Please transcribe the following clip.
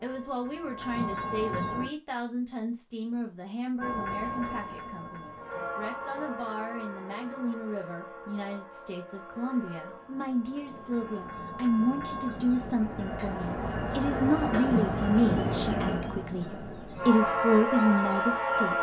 It was while we were trying to save a 3,000-ton steamer of the Hamburg American Packet Company, wrecked on a bar in the Magdalena River, United States of Colombia. My dear Sylvia, I want you to do something for me. It is not really for me, she added quickly. It is for the United States.